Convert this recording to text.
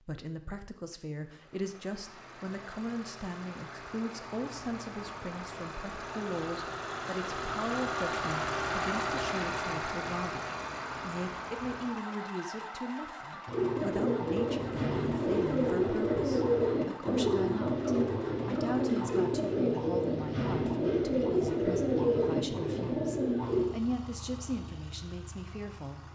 But in the practical sphere, it is just when the common understanding excludes all sensible springs from practical laws that its power of judgment begins to show itself to advantage. Nay, it may even reduce it to nothing, without nature being failing of her purpose. Of course should I not. I doubt he has got too great a hold on my heart for it to be easy presently if I should refuse. And yet this gypsy information makes me fearful.